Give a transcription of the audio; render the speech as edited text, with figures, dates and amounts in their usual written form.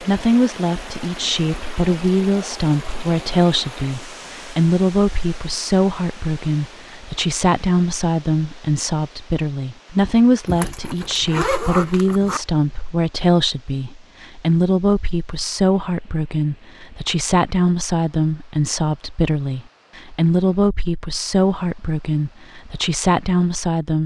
Nothing was left to each sheep but a wee little stump where a tail should be, and Little Bo Peep was so heartbroken that she sat down beside them and sobbed bitterly. Nothing was left to each sheep but a wee little stump where a tail should be, and Little Bo Peep was so heartbroken that she sat down beside them and sobbed bitterly. And Little Bo Peep was so heartbroken that she sat down beside them